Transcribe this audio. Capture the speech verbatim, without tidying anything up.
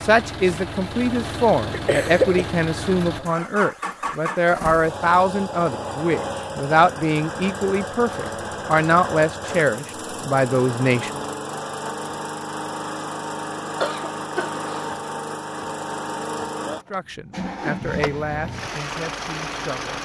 Such is the completest form that equity can assume upon earth, but there are a thousand others which, without being equally perfect, are not less cherished by those nations. Destruction after a last intestine struggle.